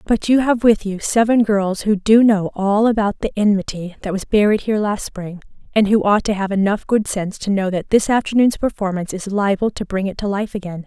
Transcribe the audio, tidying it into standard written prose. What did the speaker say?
But you have with you 7 girls who do know all about the enmity that was buried here last spring, and who ought to have enough good sense to know that this afternoon's performance is liable to bring it to life again.